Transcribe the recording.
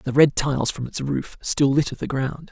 The red tiles from its roof still litter the ground.